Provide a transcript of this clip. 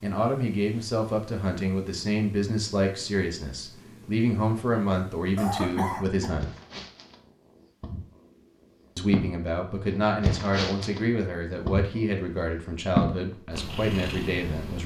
In autumn, he gave himself up to hunting with the same business-like seriousness, leaving home for a month or even 2 with his hunt. He was weeping about, but could not in his heart at once agree with her that what he had regarded from childhood as quite an everyday event was